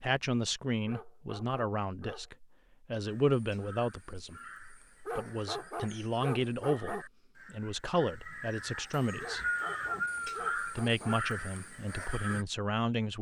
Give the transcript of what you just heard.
patch on the screen was not a round disc, as it would have been without the prism, but was an elongated oval, and was colored at its extremities. To make much of him and to put him in surroundings